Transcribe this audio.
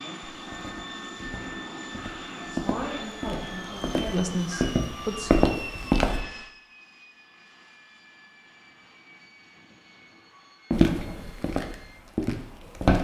Jasnes. Putz.